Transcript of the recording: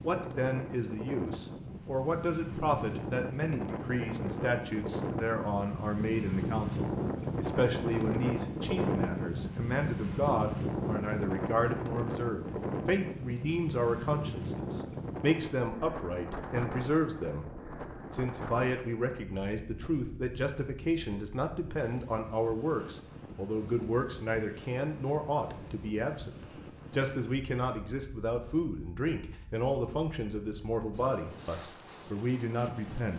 What then is the use? Or what does it profit that many decrees and statutes thereon are made in the council, especially when these chief matters, commanded of God, are neither regarded nor observed? Faith redeems our consciences, makes them upright, and preserves them, since by it we recognize the truth that justification does not depend on our works, although good works neither can nor ought to be absent. Just as we cannot exist without food and drink and all the functions of this mortal body, for we do not repent